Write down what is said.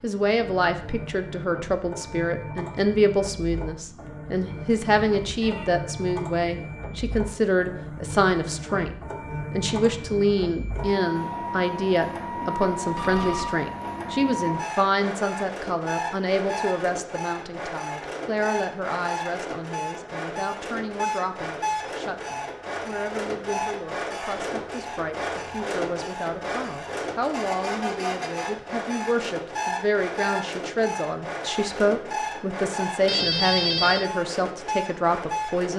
His way of life pictured to her troubled spirit an enviable smoothness, and his having achieved that smooth way she considered a sign of strength, and she wished to lean in idea upon some friendly strength. She was in fine sunset color, unable to arrest the mounting tide. Clara let her eyes rest on his, and without turning or dropping, shut them. Wherever Midwinter looked, the prospect was bright, the future was without a cloud. How long, he reiterated, have you worshipped the very ground she treads on? She spoke with the sensation of having invited herself to take a drop of poison